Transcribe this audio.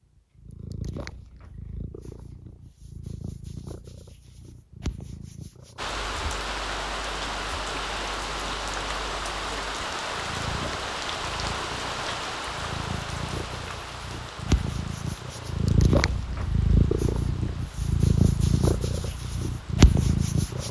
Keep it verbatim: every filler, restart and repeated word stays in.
(no speech)